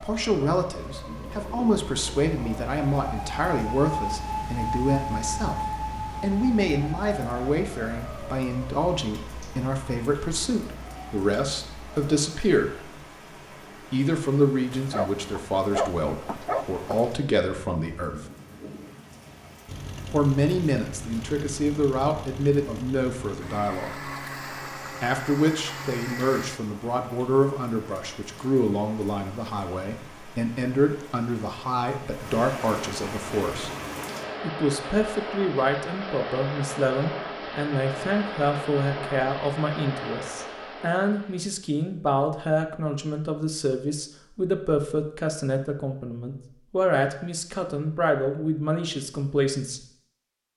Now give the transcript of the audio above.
Partial relatives have almost persuaded me that I am not entirely worthless in a duet myself, and we may enliven our wayfaring by indulging in our favorite pursuit. The rest have disappeared, either from the regions in which their fathers dwelled, or altogether from the earth. For many minutes the intricacy of the route admitted of no further dialogue, after which they emerged from the broad border of underbrush which grew along the line of the highway and entered under the high but dark arches of the forest. It was perfectly right and proper, Miss Levin, and I thank her for her care of my interests. And Mrs. King bowed her acknowledgment of the service with a perfect castanet accompaniment, whereat Miss Cotton bridled with malicious complacency.